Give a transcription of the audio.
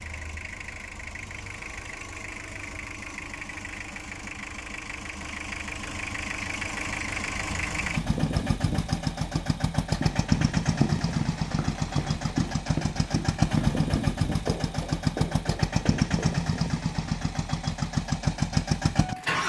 (no speech)